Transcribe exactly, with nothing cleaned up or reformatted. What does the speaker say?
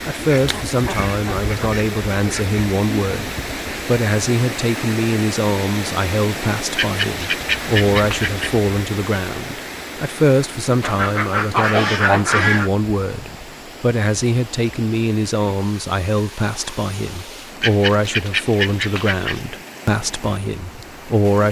At first, for some time, I was not able to answer him one word, but as he had taken me in his arms, I held fast by him, or I should have fallen to the ground. At first, for some time, I was not able to answer him one word, but as he had taken me in his arms, I held fast by him, or I should have fallen to the ground, fast by him, or I